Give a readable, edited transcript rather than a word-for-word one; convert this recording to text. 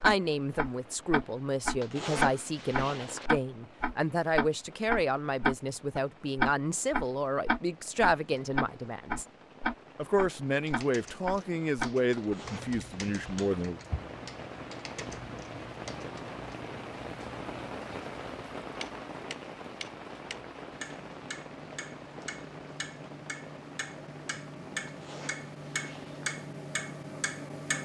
I name them with scruple, monsieur, because I seek an honest gain, and that I wish to carry on my business without being uncivil or extravagant in my demands. Of course, Manning's way of talking is a way that would confuse the Venusian more than...